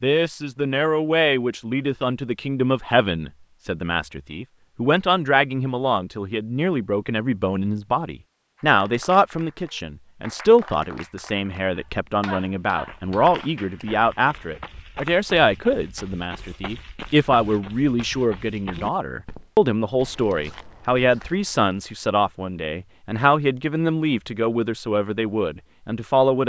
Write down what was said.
"This is the narrow way which leadeth unto the kingdom of heaven," said the Master Thief, who went on dragging him along till he had nearly broken every bone in his body. Now they saw it from the kitchen, and still thought it was the same hare that kept on running about, and were all eager to be out after it. "I dare say I could," said the Master Thief, "if I were really sure of getting your daughter." He told him the whole story, how he had 3 sons who set off one day, and how he had given them leave to go whithersoever they would, and to follow whatever